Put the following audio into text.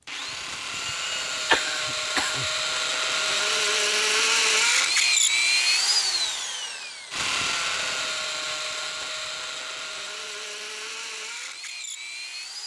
(no speech)